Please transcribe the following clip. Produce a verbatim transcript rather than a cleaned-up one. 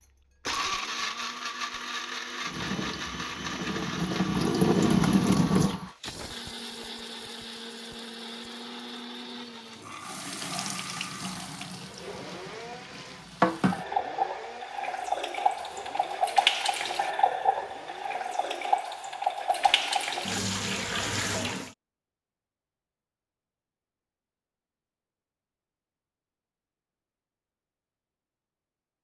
(no speech)